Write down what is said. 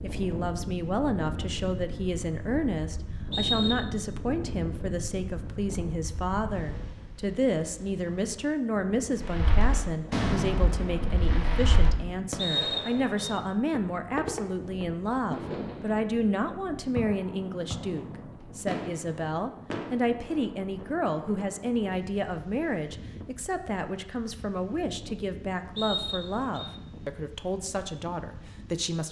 If he loves me well enough to show that he is in earnest, I shall not disappoint him for the sake of pleasing his father. To this, neither Mr. nor Mrs. Boncassen was able to make any efficient answer. I never saw a man more absolutely in love, but I do not want to marry an English duke, said Isabel, and I pity any girl who has any idea of marriage except that which comes from a wish to give back love for love. I could have told such a daughter that she must